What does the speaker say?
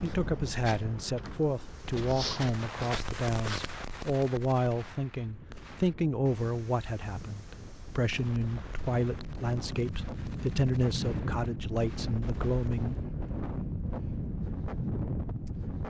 He took up his hat and set forth to walk home across the downs, all the while thinking over what had happened. Depression in twilight landscapes, the tenderness of cottage lights and the gloaming